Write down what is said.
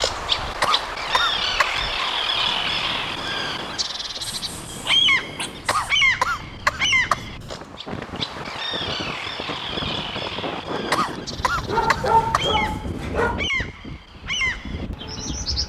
(no speech)